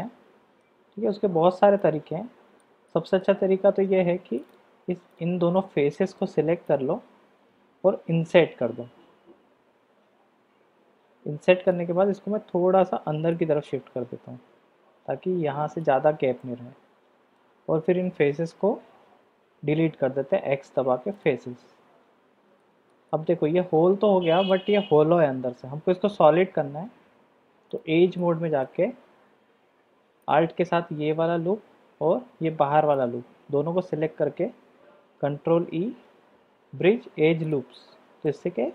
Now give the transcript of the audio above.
ठीक है। उसके बहुत सारे तरीके हैं। सबसे अच्छा तरीका तो ये है कि इन दोनों फेसेस को सिलेक्ट कर लो और इंसर्ट कर दो। इंसर्ट करने के बाद इसको मैं थोड़ा सा अंदर की तरफ शिफ्ट कर देता हूँ ताकि यहाँ से ज़्यादा गैप नहीं रहे, और फिर इन फेसेस को डिलीट कर देते हैं एक्स दबा के फेसेस। अब देखो ये होल तो हो गया बट ये होलो है अंदर से, हमको इसको सॉलिड करना है। तो एज मोड में जाके आल्ट के साथ ये वाला लूप और ये बाहर वाला लूप दोनों को सिलेक्ट करके कंट्रोल ई ब्रिज एज लूप्स, जिससे कि